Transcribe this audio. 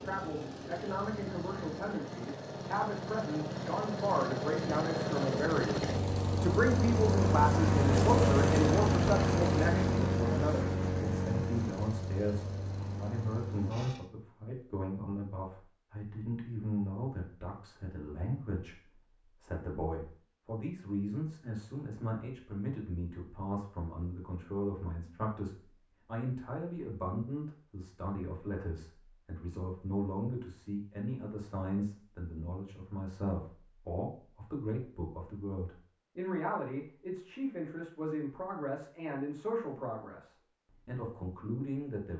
Travel, economic and commercial tendencies have at present gone far to break down external barriers, to bring peoples and classes in closer and more perceptible connection with one another. Exactly downstairs. I heard the noise of the fight going on above. I didn't even know that ducks had a language, said the boy. For these reasons, as soon as my age permitted me to pass from under the control of my instructors, I entirely abandoned the study of letters and resolved no longer to seek any other science than the knowledge of myself or of the great book of the world. In reality, its chief interest was in progress and in social progress. And of concluding that there